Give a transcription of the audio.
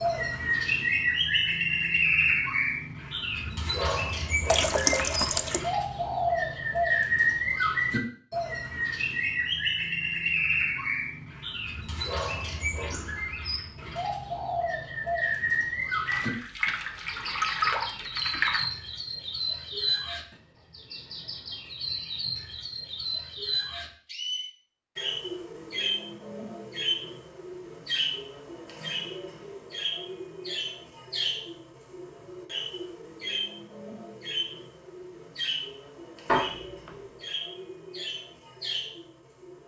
(no speech)